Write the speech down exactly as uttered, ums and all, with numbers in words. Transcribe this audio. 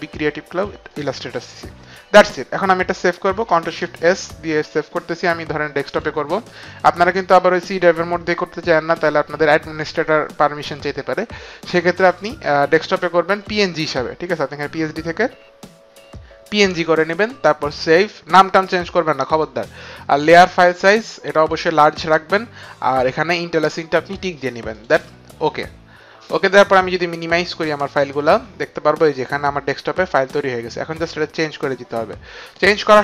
Be creative club Illustrator CC. That's it. এখন আমি এটা সেভ করব, কন্ট্রোল শিফট এস দিয়ে সেভ করতেছি। আমি ধরেন ডেস্কটপে করব, আপনারা কিন্তু আবার ওই সি ড্রাইভের মধ্যে করতে চান না, তাহলে আপনাদের অ্যাডমিনিস্ট্রেটর পারমিশন চাইতে পারে, সেক্ষেত্রে আপনি ডেস্কটপে করবেন পিএনজি হিসাবে, ঠিক আছে? আপনি এখানে পিএসডি থেকে পিএনজি করে নেবেন, তারপর সেভ, নাম টাম চেঞ্জ করবেন না খবরদার। আর লেয়ার ফাইল সাইজ এটা অবশ্যই লার্জ রাখবেন, আর এখানে ইন্টারলাসিংটা আপনি টিক দিয়ে নেবেন। That okay. ওকে দেওয়ার পর আমি যদি মিনিমাইজ করি আমার ফাইলগুলো দেখতে পারবো এই যেখানে আমার ডেস্কটপে ফাইল তৈরি হয়ে গেছে। এখন জাস্ট এটা চেঞ্জ করে দিতে হবে। চেঞ্জ করার